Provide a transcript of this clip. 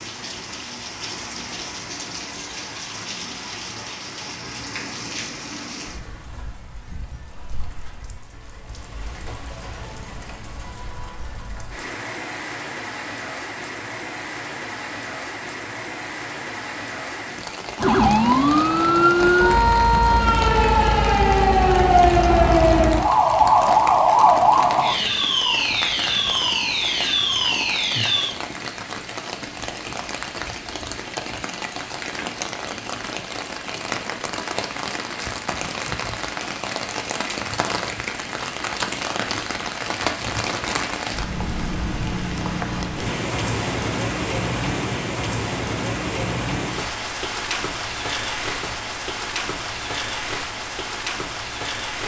(no speech)